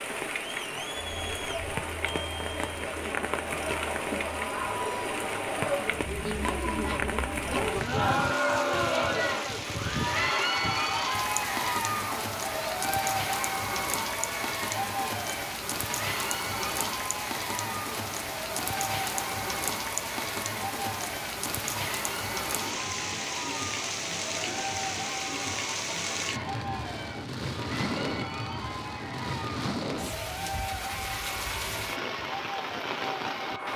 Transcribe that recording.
(no speech)